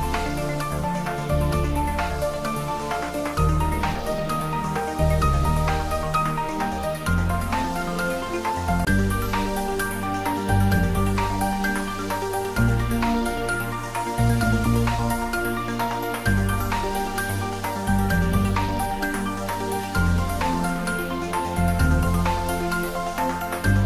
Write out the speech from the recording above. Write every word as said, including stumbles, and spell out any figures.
(no speech)